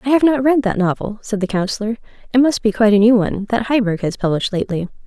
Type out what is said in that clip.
"I have not read that novel," said the counselor. "It must be quite a new one that Heiberg has published lately."